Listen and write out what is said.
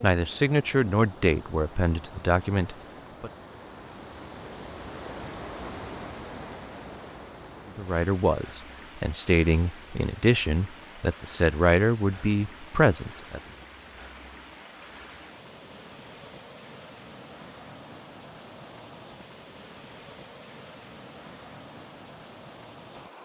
Neither signature nor date were appended to the document, but the writer was, and stating, in addition, that the said writer would be present at the